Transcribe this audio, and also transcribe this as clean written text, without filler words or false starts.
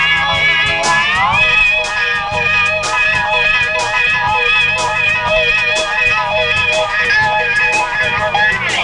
(no speech)